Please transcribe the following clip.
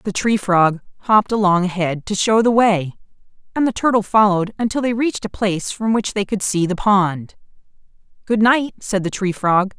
The tree frog hopped along ahead to show the way, and the turtle followed until they reached a place from which they could see the pond. "Good night," said the tree frog.